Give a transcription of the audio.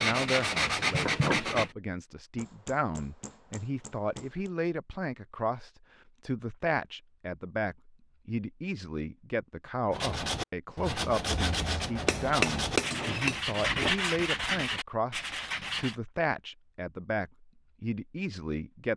Now the ledge was up against a steep down, and he thought if he laid a plank across to the thatch at the back, he'd easily get the cow up. Close up against a steep down, and he thought if he laid a plank across to the thatch at the back, he'd easily get